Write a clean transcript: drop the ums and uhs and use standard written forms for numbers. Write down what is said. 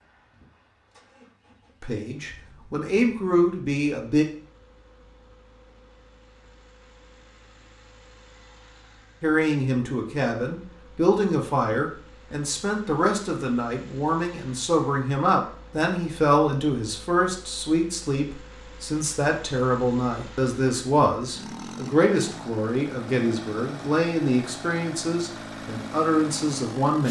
page, when Abe grew to be a bit carrying him to a cabin, building a fire, and spent the rest of the night warming and sobering him up. Then he fell into his first sweet sleep since that terrible night. As this was, the greatest glory of Gettysburg lay in the experiences and utterances of one man.